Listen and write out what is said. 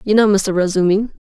You know Mr. Razumi?